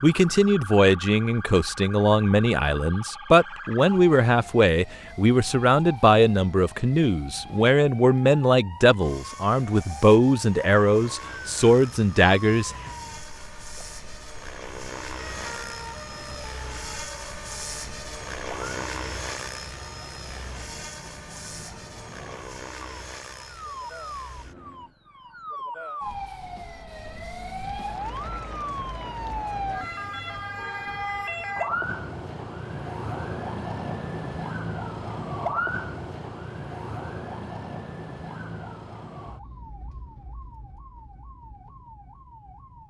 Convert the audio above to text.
We continued voyaging and coasting along many islands, but when we were halfway, we were surrounded by a number of canoes, wherein were men like devils, armed with bows and arrows, swords and daggers.